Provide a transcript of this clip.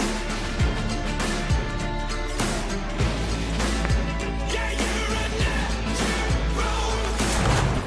(no speech)